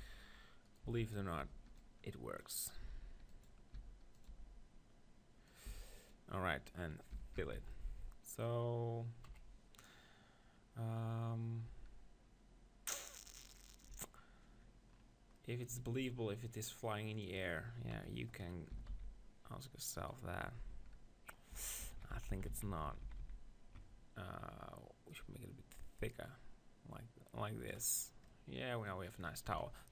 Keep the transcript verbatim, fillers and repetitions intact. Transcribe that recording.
Believe it or not, it works. Alright, and fill it. So um, if it's believable, if it is flying in the air, yeah, you can ask yourself that. I think it's not. Uh, we should make it a bit thicker, like like this. Yeah, well, now we have a nice tower.